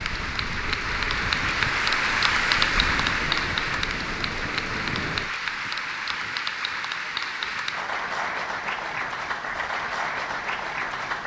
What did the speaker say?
(no speech)